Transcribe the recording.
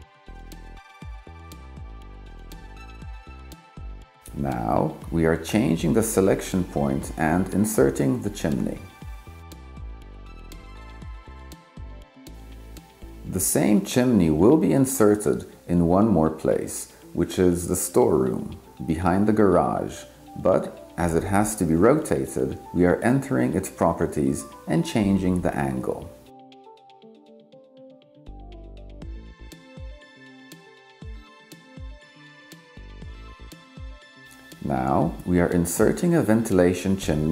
Now we are changing the selection point and inserting the chimney. The same chimney will be inserted in one more place, which is the storeroom behind the garage, but as it has to be rotated, we are entering its properties and changing the angle. Now we are inserting a ventilation chimney